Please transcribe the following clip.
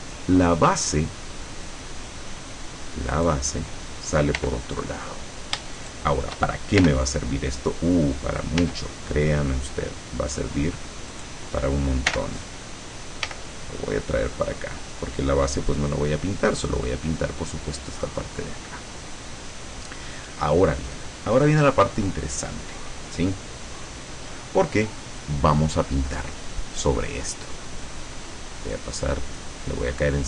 la base sale por otro lado. Ahora, ¿para qué me va a servir esto? Para mucho, créanme usted, va a servir para un montón. Lo voy a traer para acá, porque la base pues no la voy a pintar, solo voy a pintar por supuesto esta parte de acá. Ahora viene la parte interesante, ¿sí? Porque vamos a pintar sobre esto. Voy a pasar, le voy a caer encima.